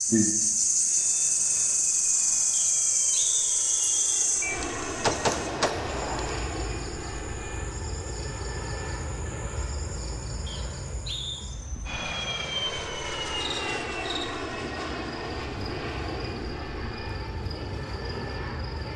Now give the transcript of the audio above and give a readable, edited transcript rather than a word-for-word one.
(no speech)